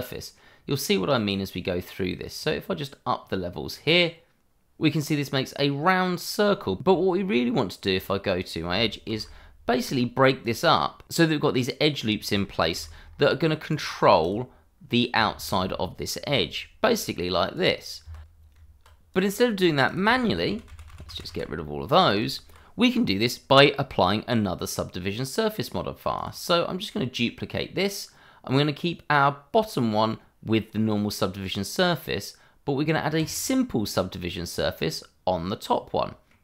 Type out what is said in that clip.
surface. You'll see what I mean as we go through this. So if I just up the levels here, we can see this makes a round circle. But what we really want to do if I go to my edge is basically break this up so that we've got these edge loops in place that are going to control the outside of this edge, basically like this. But instead of doing that manually, let's just get rid of all of those, we can do this by applying another subdivision surface modifier. So I'm just going to duplicate this. I'm going to keep our bottom one with the normal subdivision surface, but we're going to add a simple subdivision surface on the top one.